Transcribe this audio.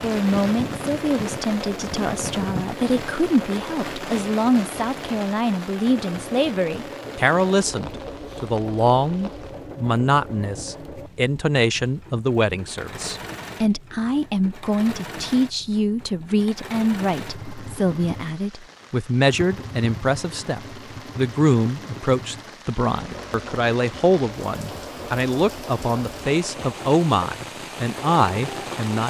For a moment, Sylvia was tempted to tell Estrella that it couldn't be helped as long as South Carolina believed in slavery. Carol listened to the long, monotonous intonation of the wedding service. And I am going to teach you to read and write, Sylvia added. With measured and impressive step, the groom approached the bride. Or could I lay hold of one? And I looked upon the face of Oh My, and I am not